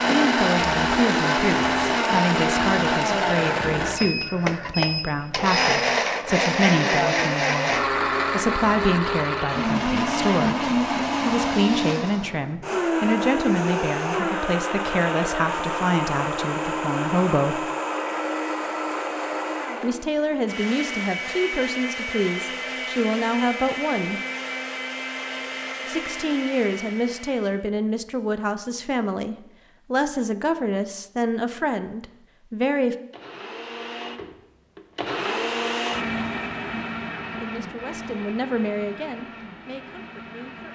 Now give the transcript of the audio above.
Unemployed had improved in boots, having discarded his frayed gray suit for one of plain brown khaki, such as many of the workmen wore, a supply being carried by the company's store. He was clean-shaven and trim, and her gentlemanly bearing had replaced the careless, half-defiant attitude of the former hobo. Miss Taylor has been used to have 2 persons to please. She will now have but 1. 16 years had Miss Taylor been in Mr. Woodhouse's family, less as a governess than a friend. Mr. Weston would never marry again. May comfort me.